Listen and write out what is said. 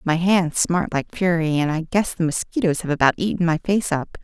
My hands smart like fury, and I guess the mosquitoes have about eaten my face up.